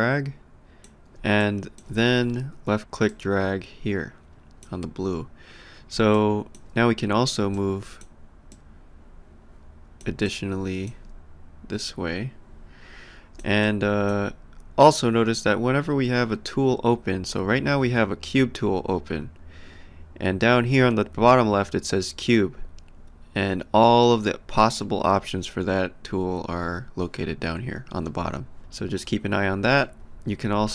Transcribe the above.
drag, and then left click drag here on the blue. So now we can also move additionally this way. And also notice that whenever we have a tool open, so right now we have a cube tool open, and down here on the bottom left it says cube, and all of the possible options for that tool are located down here on the bottom. So just keep an eye on that. You can also